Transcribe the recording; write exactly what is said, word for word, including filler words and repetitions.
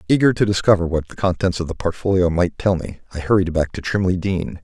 Eager to discover what the contents of the portfolio might tell me, I hurried back to Trimley Dean,